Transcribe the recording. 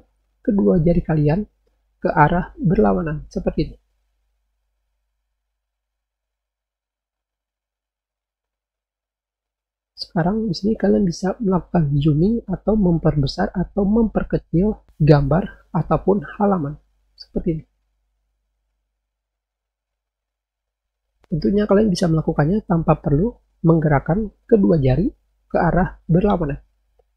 kedua jari kalian ke arah berlawanan seperti ini. Sekarang di sini kalian bisa melakukan zooming atau memperbesar atau memperkecil gambar ataupun halaman seperti ini. Tentunya kalian bisa melakukannya tanpa perlu menggerakkan kedua jari ke arah berlawanan.